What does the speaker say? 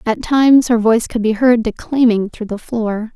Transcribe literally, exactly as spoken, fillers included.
At times, her voice could be heard declaiming through the floor.